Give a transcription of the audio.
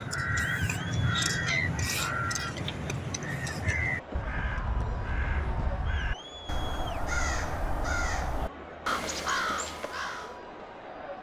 (no speech)